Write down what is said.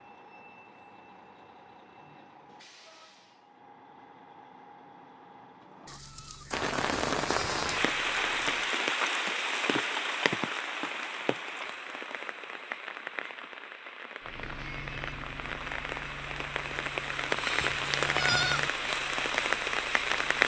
(no speech)